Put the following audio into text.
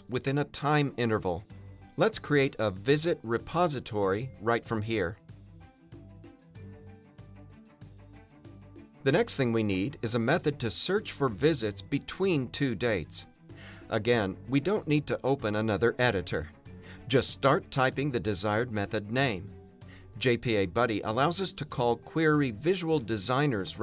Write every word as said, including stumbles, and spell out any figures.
within a time interval. Let's create a visit repository right from here. The next thing we need is a method to search for visits between two dates. Again, we don't need to open another editor. Just start typing the desired method name. J P A Buddy allows us to call query visual designers